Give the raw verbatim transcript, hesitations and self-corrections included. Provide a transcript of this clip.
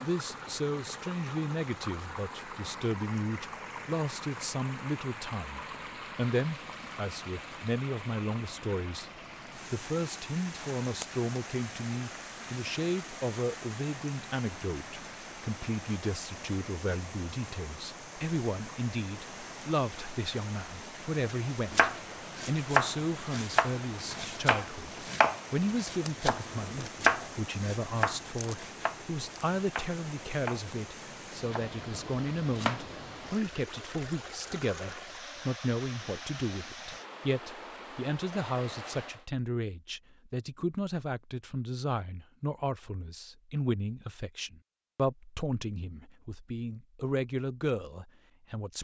This so strangely negative but disturbing mood lasted some little time, and then, as with many of my longer stories, the first hint for Nostromo came to me in the shape of a vagrant anecdote, completely destitute of valuable details. Everyone, indeed, loved this young man wherever he went, and it was so from his earliest childhood. When he was given pocket money, which he never asked for, he was either terribly careless of it, so that it was gone in a moment, or he kept it for weeks together, not knowing what to do with it. Yet he entered the house at such a tender age that he could not have acted from design nor artfulness in winning affection. Up taunting him with being a regular girl, and what's